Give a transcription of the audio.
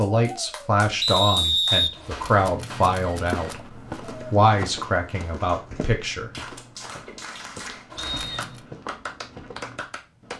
The lights flashed on, and the crowd filed out, wisecracking about the picture.